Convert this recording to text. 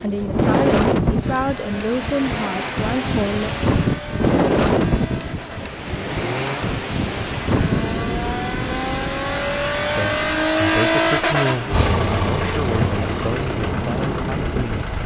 and in the silence the proud and broken heart once more left. So, compared to Christian rules, I'm not sure where